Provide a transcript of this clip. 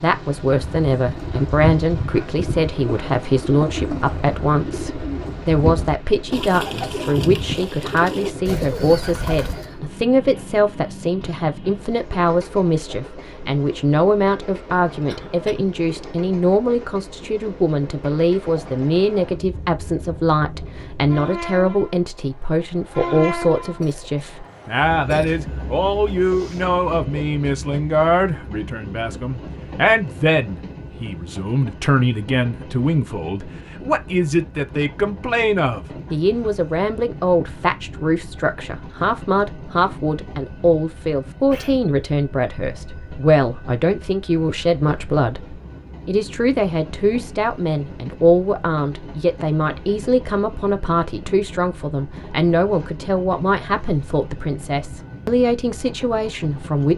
That was worse than ever, and Brandon quickly said he would have his lordship up at once. There was that pitchy darkness through which she could hardly see her horse's head, a thing of itself that seemed to have infinite powers for mischief, and which no amount of argument ever induced any normally constituted woman to believe was the mere negative absence of light, and not a terrible entity potent for all sorts of mischief. "Ah, that is all you know of me, Miss Lingard," returned Bascom. "And then," he resumed, turning again to Wingfold, "what is it that they complain of?" The inn was a rambling old thatched roof structure, half mud, half wood, and all filth. 14, returned Bradhurst. "Well, I don't think you will shed much blood." It is true they had 2 stout men, and all were armed, yet they might easily come upon a party too strong for them, and no one could tell what might happen, thought the princess. A humiliating situation from which